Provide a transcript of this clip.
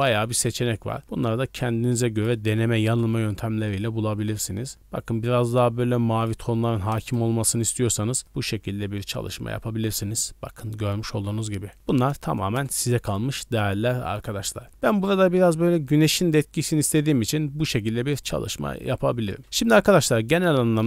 bayağı bir seçenek var. Bunları da kendinize göre deneme yanılma yöntemleriyle bulabilirsiniz. Bakın biraz daha böyle mavi tonların hakim olmasını istiyorsanız bu şekilde bir çalışma yapabilirsiniz. Bakın görmüş olduğunuz gibi. Bunlar tamamen size kalmış değerler arkadaşlar. Ben burada biraz böyle güneşin de etkisini istediğim için bu şekilde bir çalışma yapabilirim. Şimdi arkadaşlar genel anlamda